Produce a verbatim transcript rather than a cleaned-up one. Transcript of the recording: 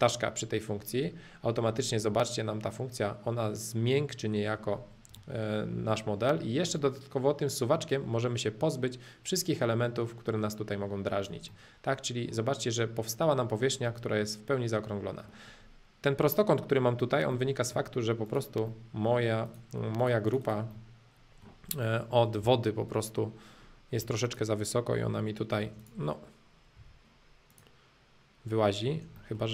ptaszka przy tej funkcji, automatycznie zobaczcie nam ta funkcja, ona zmiękczy niejako nasz model i jeszcze dodatkowo tym suwaczkiem możemy się pozbyć wszystkich elementów, które nas tutaj mogą drażnić. Tak, czyli zobaczcie, że powstała nam powierzchnia, która jest w pełni zaokrąglona. Ten prostokąt, który mam tutaj, on wynika z faktu, że po prostu moja, moja grupa od wody po prostu jest troszeczkę za wysoko i ona mi tutaj no, wyłazi, chyba że